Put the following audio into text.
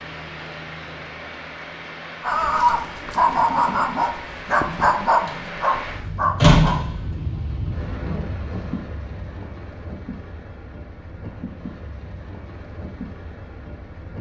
(no speech)